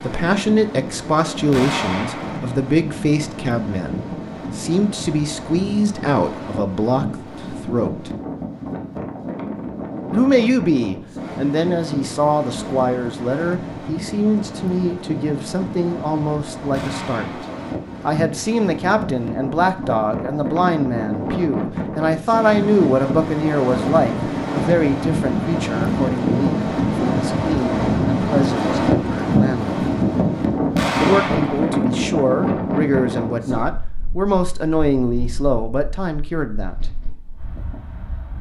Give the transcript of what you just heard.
The passionate expostulations of the big-faced cabman seemed to be squeezed out of a blocked throat. "Who may you be?" And then as he saw the squire's letter, he seemed to me to give something almost like a start. "I had seen the captain and Black Dog and the blind man, Pew, and I thought I knew what a buccaneer was like, a very different creature according to me from his clean and pleasant-tempered landlord. The workpeople, to be sure, riggers and what not, were most annoyingly slow, but time cured that.